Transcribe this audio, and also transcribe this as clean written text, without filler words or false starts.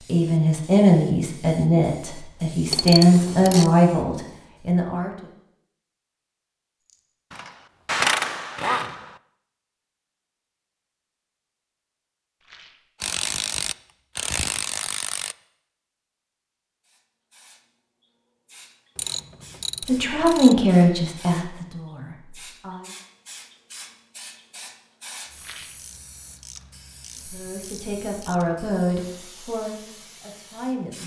Even his enemies admit that he stands unrivaled in the art. The traveling carriage is at the door. Those who take up our abode for a time